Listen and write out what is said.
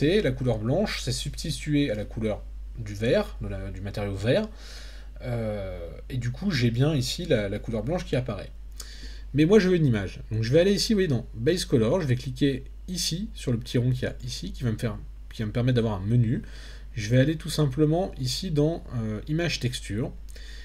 La couleur blanche s'est substituée à la couleur du vert, du matériau vert, et du coup j'ai bien ici la couleur blanche qui apparaît. Mais moi je veux une image, donc je vais aller ici, vous voyez, dans Base Color, je vais cliquer ici, sur le petit rond qu'il y a ici, qui va me permettre d'avoir un menu. Je vais aller tout simplement ici dans Image Texture,